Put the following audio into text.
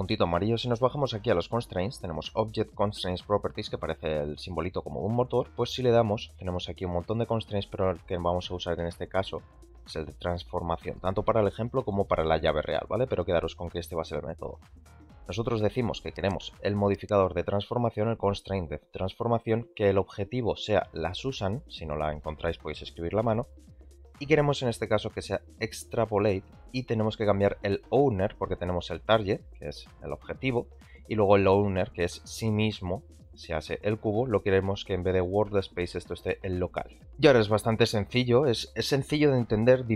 puntito amarillo. Si nos bajamos aquí a los constraints, tenemos Object Constraints Properties, que parece el simbolito como un motor. Pues si le damos, tenemos aquí un montón de constraints, pero el que vamos a usar en este caso es el de transformación, tanto para el ejemplo como para la llave real, ¿vale? Pero quedaros con que este va a ser el método. Nosotros decimos que queremos el modificador de transformación, el constraint de transformación, que el objetivo sea la Susan. Si no la encontráis podéis escribirla a mano. Y queremos en este caso que sea extrapolate, y tenemos que cambiar el owner porque tenemos el target, que es el objetivo, y luego el owner, que es sí mismo, se hace el cubo, lo queremos que en vez de world space esto esté en local. Y ahora es bastante sencillo, es sencillo de entender.